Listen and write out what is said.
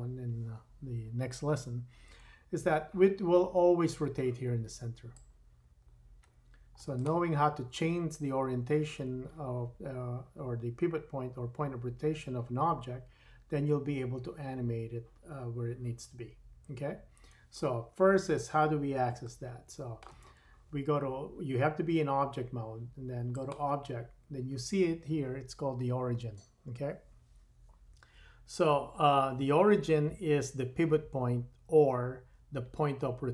in the next lesson, is that it will always rotate here in the center. So knowing how to change the orientation of or the pivot point or point of rotation of an object, then you'll be able to animate it where it needs to be. Okay, so first is how do we access that? So we go to, you have to be in object mode and then go to object, then you see it here, it's called the origin. Okay, so the origin is the pivot point or the point of rotation.